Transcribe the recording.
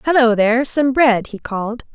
"Hello there, some bread," he called.